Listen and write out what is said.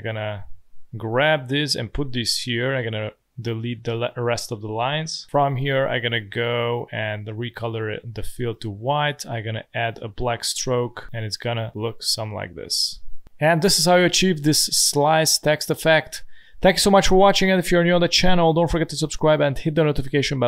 I'm gonna grab this and put this here. I'm gonna delete the rest of the lines. From here, I'm gonna go and recolor the fill to white. I'm gonna add a black stroke and it's gonna look something like this. And this is how you achieve this slice text effect. Thank you so much for watching, and if you're new on the channel, don't forget to subscribe and hit the notification bell.